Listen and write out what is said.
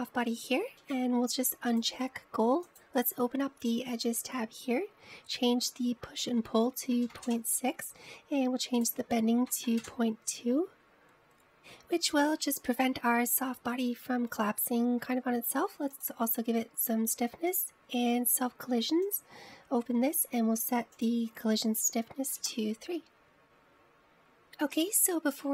off body here, and we'll just uncheck goal. Let's open up the edges tab here, change the push and pull to 0.6, and we'll change the bending to 0.2, which will just prevent our soft body from collapsing kind of on itself. Let's also give it some stiffness and self collisions. Open this and we'll set the collision stiffness to 3. Okay, so before